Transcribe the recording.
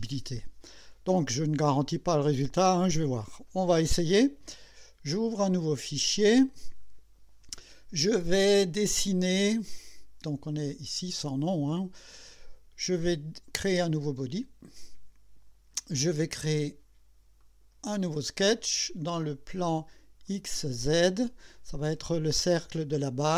visibilité. Donc je ne garantis pas le résultat, hein, je vais voir. On va essayer. J'ouvre un nouveau fichier. Je vais dessiner, donc on est ici sans nom, hein. Je vais créer un nouveau body. Je vais créer un nouveau sketch dans le plan XZ. Ça va être le cercle de la base.